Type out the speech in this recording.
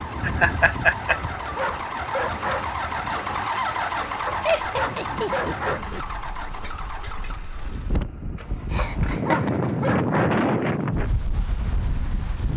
(no speech)